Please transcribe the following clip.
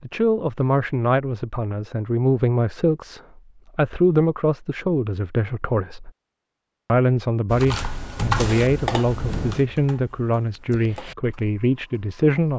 The chill of the Martian night was upon us, and removing my silks, I threw them across the shoulders of Desert Torres. Silence on the body, and with the aid of a local physician, the coroner's jury quickly reached a decision